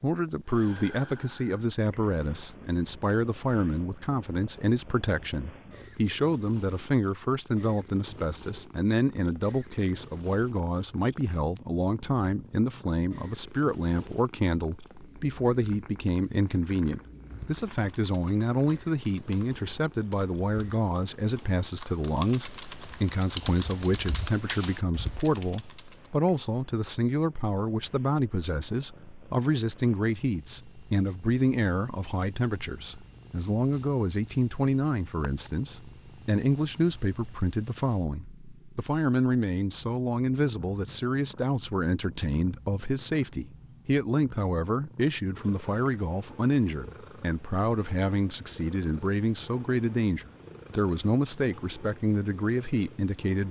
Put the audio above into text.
In order to prove the efficacy of this apparatus and inspire the firemen with confidence in its protection, he showed them that a finger first enveloped in asbestos and then in a double case of wire gauze might be held a long time in the flame of a spirit lamp or candle before the heat became inconvenient. This effect is owing not only to the heat being intercepted by the wire gauze as it passes to the lungs, in consequence of which its temperature becomes supportable, but also to the singular power which the body possesses of resisting great heats, and of breathing air of high temperatures. As long ago as 1829, for instance, an English newspaper printed the following: "The fireman remained so long invisible that serious doubts were entertained of his safety. He at length, however, issued from the fiery gulf uninjured, and proud of having succeeded in braving so great a danger. There was no mistake respecting the degree of heat indicated